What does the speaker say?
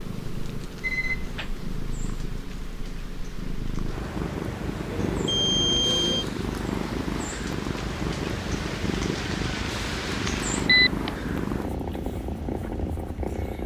(no speech)